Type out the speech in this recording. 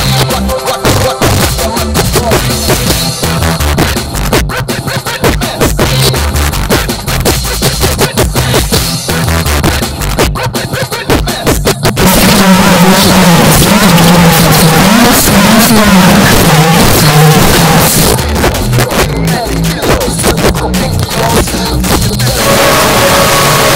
(no speech)